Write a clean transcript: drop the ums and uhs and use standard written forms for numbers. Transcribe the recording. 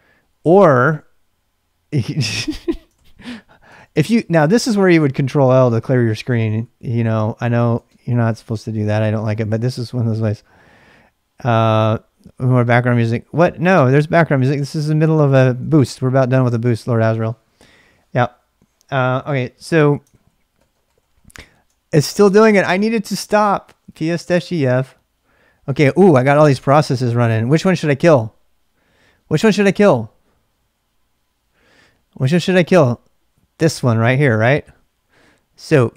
Or now this is where you would Control L to clear your screen. You know, I know you're not supposed to do that. I don't like it, but this is one of those ways. More background music. What? No, there's background music. This is the middle of a boost. We're about done with the boost, Lord Azrael. Yeah. Okay, so it's still doing it. I needed to stop. PS-EF. Okay, ooh, I got all these processes running. Which one should I kill? Which one should I kill? Which one should I kill? This one right here, right? So